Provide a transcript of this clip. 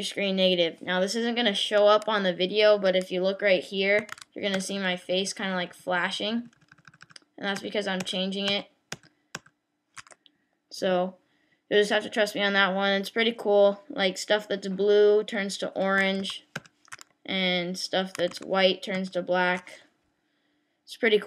screen negative. Now this isn't going to show up on the video, but if you look right here, you're going to see my face kind of like flashing. And that's because I'm changing it. So you'll just have to trust me on that one. It's pretty cool. Like stuff that's blue turns to orange, and stuff that's white turns to black. It's pretty cool.